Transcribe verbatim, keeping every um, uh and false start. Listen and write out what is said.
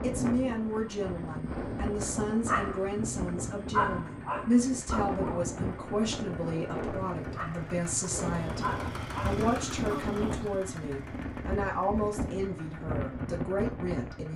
Its men were gentlemen, and the sons and grandsons of gentlemen. Missus Talbot was unquestionably a product of the best society. I watched her coming towards me, and I almost envied her the great rent in